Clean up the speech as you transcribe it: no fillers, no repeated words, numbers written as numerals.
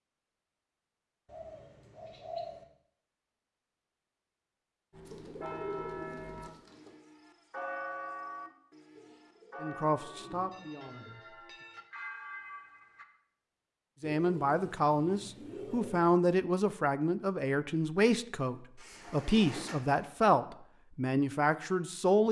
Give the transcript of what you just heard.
Pencroft stopped beyond it, examined by the colonists, who found that it was a fragment of Ayrton's waistcoat, a piece of that felt manufactured solely